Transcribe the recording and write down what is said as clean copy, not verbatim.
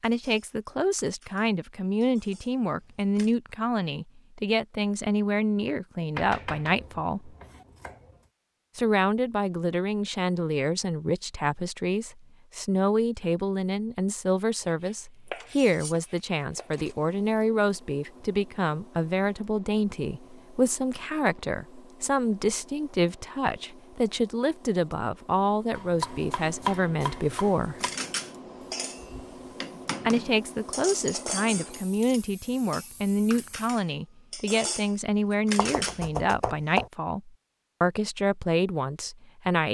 and it takes the closest kind of community teamwork in the newt colony to get things anywhere near cleaned up by nightfall. Surrounded by glittering chandeliers and rich tapestries, snowy table linen and silver service, here was the chance for the ordinary roast beef to become a veritable dainty with some character, some distinctive touch that should lift it above all that roast beef has ever meant before. And it takes the closest kind of community teamwork in the newt colony to get things anywhere near cleaned up by nightfall. Orchestra played once, and I